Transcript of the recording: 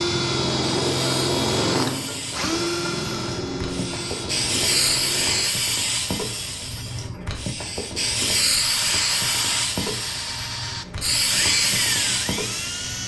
(no speech)